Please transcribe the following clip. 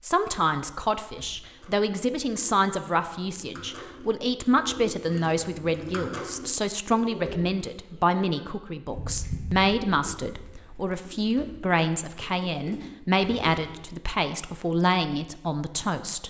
Sometimes codfish, though exhibiting signs of rough usage, will eat much better than those with red gills, so strongly recommended by many cookery books. Made mustard or a few grains of cayenne may be added to the paste before laying it on the toast.